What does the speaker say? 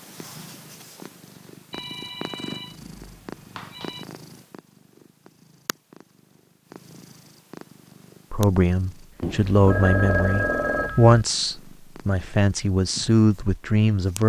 Program should load my memory. Once, my fancy was soothed with dreams of